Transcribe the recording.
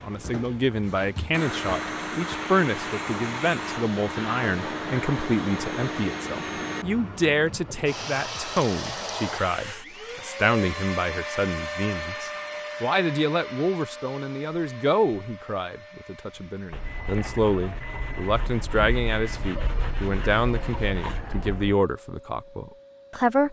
On a signal given by a cannon shot, each furnace was to give vent to the molten iron and completely to empty itself. "You dare to take that tone?" she cried, astounding him by her sudden vehemence. "Why did you let Wolverstone and the others go?" he cried, with a touch of bitterness. Then slowly, reluctance dragging at his feet, he went down the companion to give the order for the cockboat. "Clever